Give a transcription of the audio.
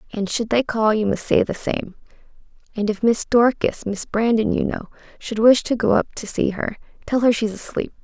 And should they call, you must say the same. And if Miss Dorcas, Miss Brandon, should wish to go up to see her, tell her she's asleep.